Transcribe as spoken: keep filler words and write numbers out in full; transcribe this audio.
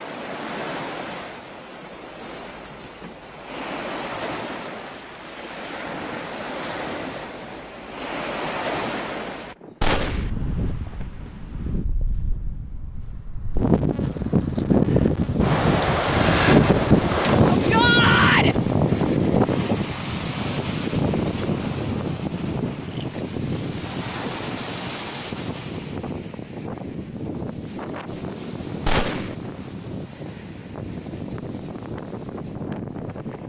(no speech)